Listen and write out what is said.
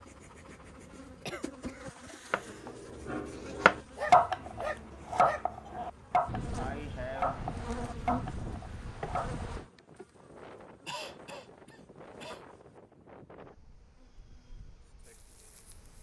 (no speech)